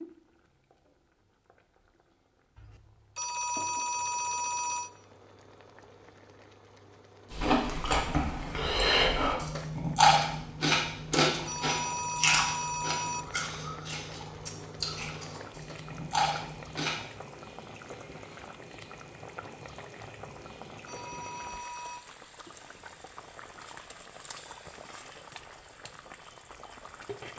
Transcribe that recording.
(no speech)